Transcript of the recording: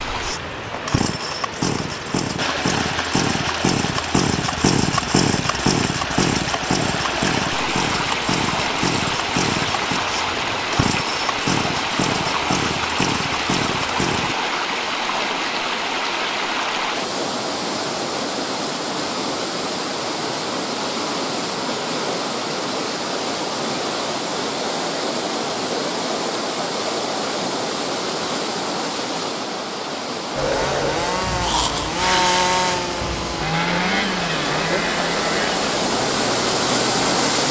Okay.